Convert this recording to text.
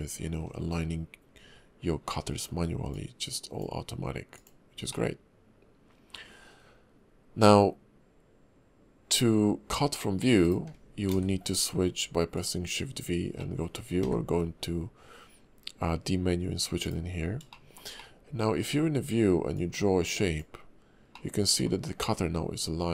with, you know, aligning your cutters manually, just all automatic, which is great. Now, to cut from view, you will need to switch by pressing Shift V and go to view, or go into D menu and switch it in here. Now, if you're in a view and you draw a shape, you can see that the cutter now is aligned